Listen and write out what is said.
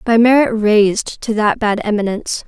by merit raised to that bad eminence.